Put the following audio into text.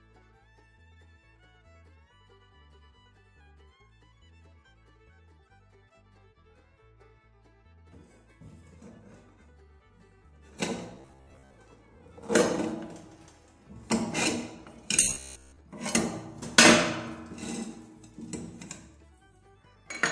(no speech)